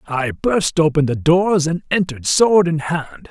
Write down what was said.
I burst open the doors and entered sword in hand.